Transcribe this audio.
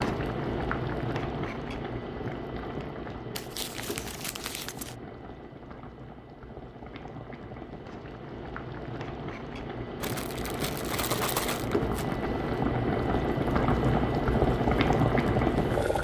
(no speech)